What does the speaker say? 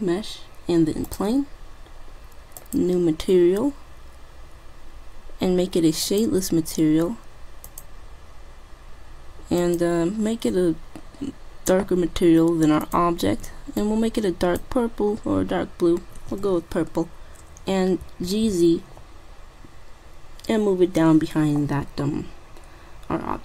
mesh and then plane, new material, and make it a shadeless material, and make it a darker material than our object, and we'll make it a dark purple or a dark blue. We'll go with purple, and GZ, and move it down behind that our object.